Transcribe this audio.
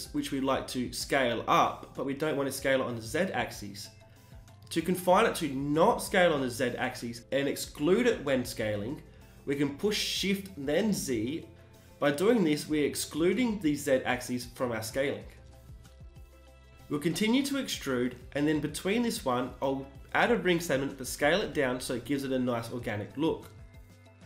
which we'd like to scale up, but we don't want to scale it on the Z-axis. To confine it to not scale on the Z-axis and exclude it when scaling, we can push Shift then Z. By doing this, we're excluding the Z-axis from our scaling. We'll continue to extrude, and then between this one, I'll add a ring segment but scale it down so it gives it a nice organic look.